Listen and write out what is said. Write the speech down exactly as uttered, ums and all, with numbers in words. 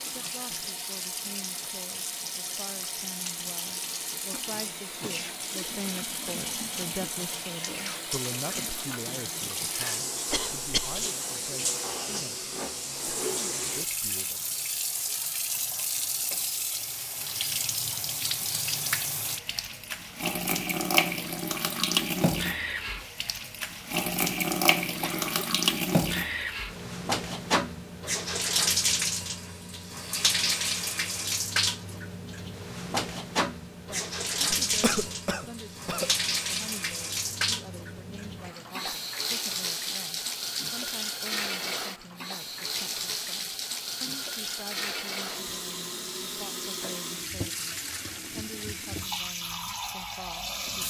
Get lost before the king's court, as far as cannons dwell, or flags the fleet, the famous court, the deathless table. Well, another peculiarity of the town would be highly the great scenery. This view of it. Fought for brave and slavery, tenderly touching one some cross,